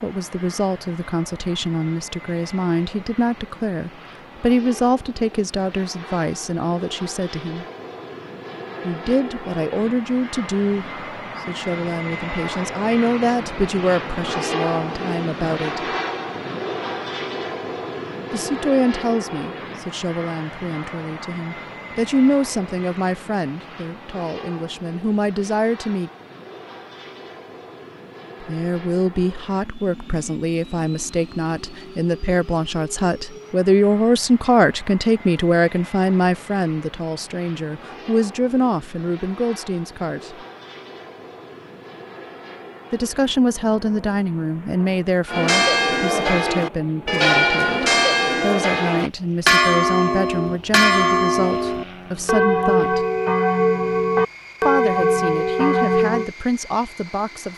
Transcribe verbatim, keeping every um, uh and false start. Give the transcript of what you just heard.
What was the result of the consultation on Mister Gray's mind he did not declare, but he resolved to take his daughter's advice in all that she said to him. "You did what I ordered you to do," said Chauvelin with impatience. "I know that, but you were a precious long time about it." "The citoyen tells me," said Chauvelin peremptorily to him, "that you know something of my friend, the tall Englishman, whom I desire to meet. There will be hot work presently, if I mistake not, in the Père Blanchard's hut. Whether your horse and cart can take me to where I can find my friend, the tall stranger, who is driven off in Reuben Goldstein's cart." The discussion was held in the dining room, and may therefore be supposed to have been premeditated. Those at night in Mister Gray's own bedroom were generally the result of sudden thought. Father had seen it. He'd have had the prince off the box of